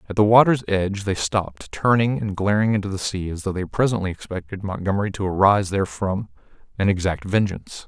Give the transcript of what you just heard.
At the water's edge they stopped, turning and glaring into the sea as though they presently expected Montgomery to arise therefrom and exact vengeance.